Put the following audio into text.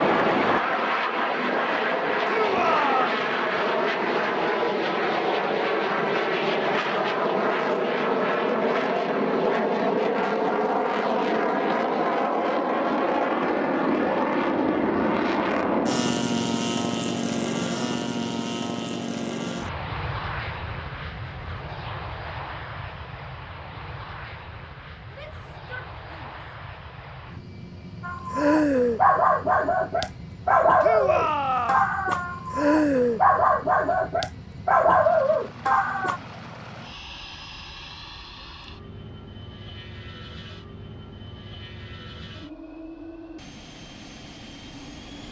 (no speech)